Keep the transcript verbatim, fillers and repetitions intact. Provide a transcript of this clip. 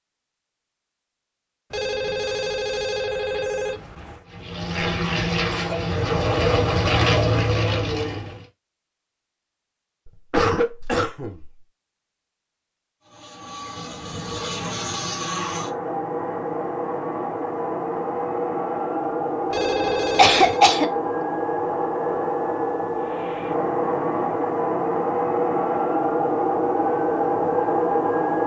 (no speech)